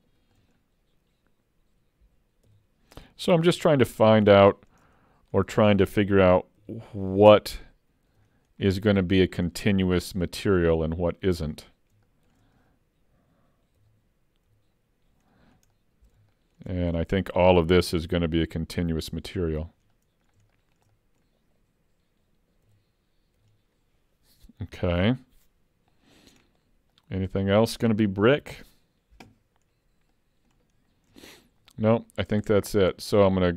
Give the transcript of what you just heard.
So I'm just trying to find out, or trying to figure out, what is going to be a continuous material and what isn't. And I think all of this is going to be a continuous material. Okay. Anything else going to be brick? No, I think that's it. So I'm going to